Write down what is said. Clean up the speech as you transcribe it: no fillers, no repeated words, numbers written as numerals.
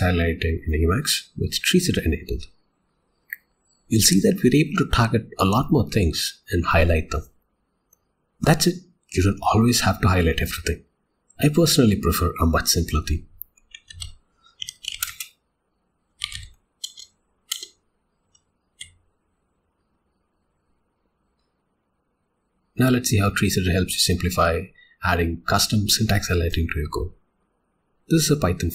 highlighting in Emacs with TreeSetter enabled. You'll see that we're able to target a lot more things and highlight them. That's it. You don't always have to highlight everything. I personally prefer a much simpler theme. Now let's see how TreeSetter helps you simplify adding custom syntax highlighting to your code. This is a Python